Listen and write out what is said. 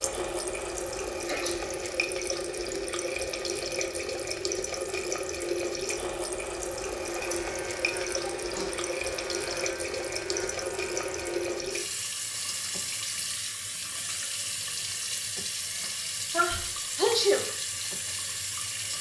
(no speech)